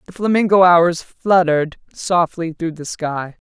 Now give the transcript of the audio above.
The flamingo hours fluttered softly through the sky.